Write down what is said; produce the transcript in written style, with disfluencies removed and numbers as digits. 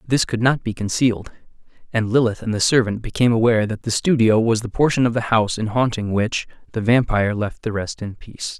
This could not be concealed, and Lilith and the servant became aware that the studio was the portion of the house in haunting which the vampire left the rest in peace.